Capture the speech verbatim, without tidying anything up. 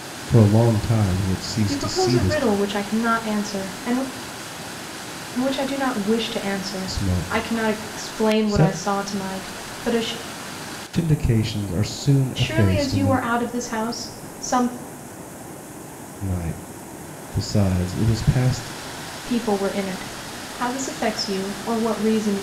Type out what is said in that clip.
For a long time he had ceased to see this. You propose a riddle which I cannot answer, and which I do not wish to answer. Smoke. I cannot explain what I saw tonight, but as vindications are soon effaced. Surely as you are out of this house, some night. Besides, it was past people were in it. How this affects you, or what reason